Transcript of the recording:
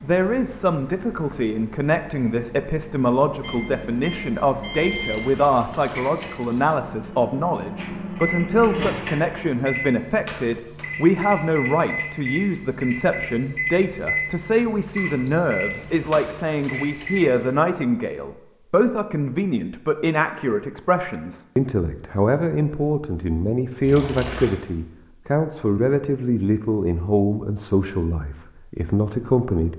There is some difficulty in connecting this epistemological definition of data with our psychological analysis of knowledge, but until such connection has been effected, we have no right to use the conception data. To say we see the nerves is like saying we hear the nightingale. Both are convenient but inaccurate expressions. Intellect, however important in many fields of activity, counts for relatively little in home and social life, if not accompanied